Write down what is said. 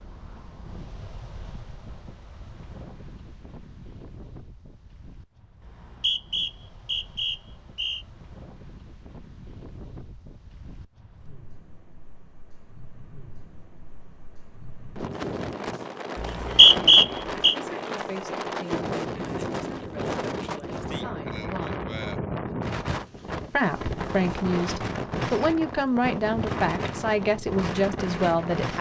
User is voting to include resolution 5.1. Crap, Frank mused. But when you come right down to facts, I guess it was just as well that it